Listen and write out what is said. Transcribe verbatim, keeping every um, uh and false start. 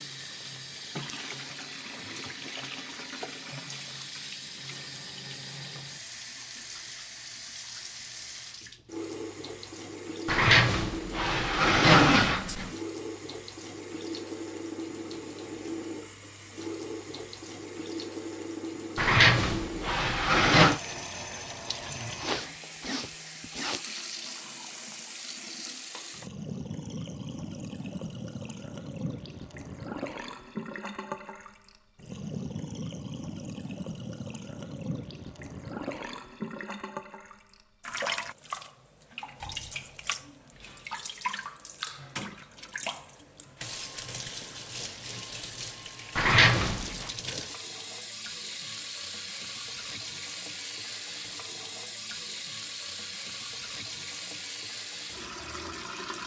(no speech)